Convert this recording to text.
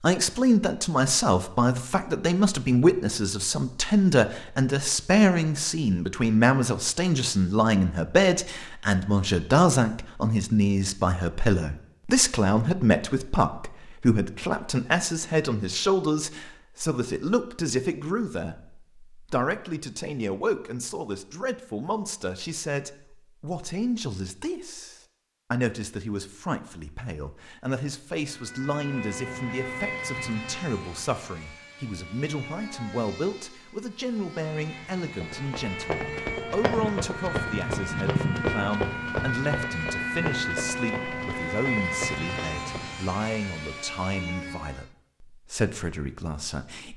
I explained that to myself by the fact that they must have been witnesses of some tender and despairing scene between Mademoiselle Stangerson lying in her bed and Monsieur Darzac on his knees by her pillow. This clown had met with Puck, who had clapped an ass's head on his shoulders so that it looked as if it grew there. Directly Titania awoke and saw this dreadful monster, she said, "What angel is this?" I noticed that he was frightfully pale, and that his face was lined as if from the effects of some terrible suffering. He was of middle height and well built, with a general bearing elegant and gentle. Oberon took off the ass's head from the clown, and left him to finish his sleep with his own silly head, lying on the thyme and violet. Said Frederic Larsan,